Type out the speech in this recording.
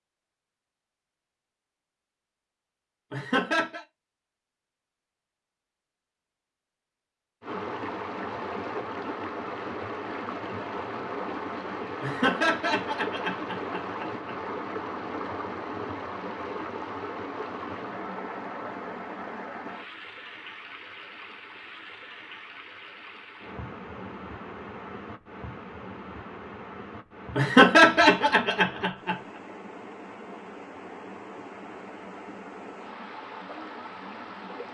(no speech)